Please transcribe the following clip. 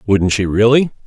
Wouldn't she really?